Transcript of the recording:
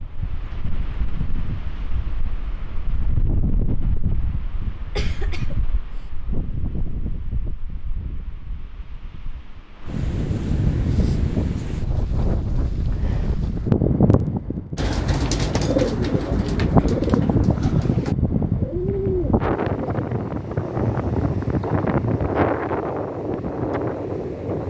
(no speech)